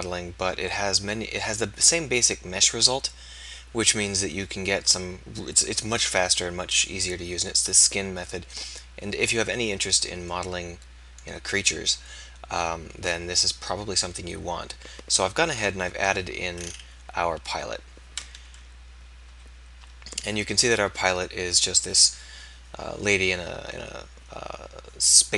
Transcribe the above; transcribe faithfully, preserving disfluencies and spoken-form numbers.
modeling, but it has many. It has the same basic mesh result, which means that you can get some. It's it's much faster and much easier to use, and it's the skin method. And if you have any interest in modeling, you know, creatures, um, then this is probably something you want. So I've gone ahead and I've added in our pilot, and you can see that our pilot is just this uh, lady in a in a uh, space.